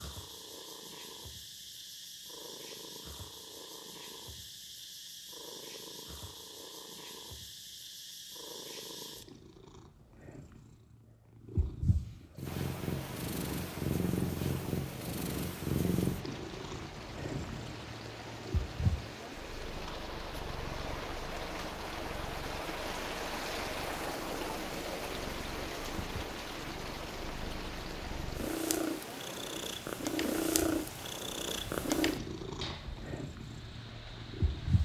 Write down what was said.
(no speech)